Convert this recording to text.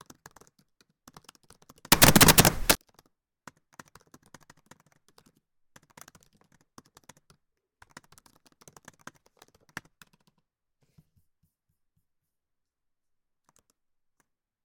(no speech)